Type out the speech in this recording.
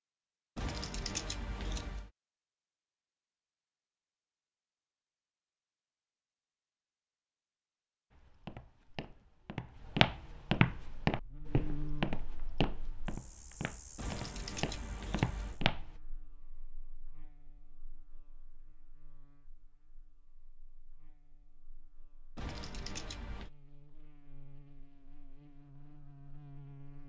(no speech)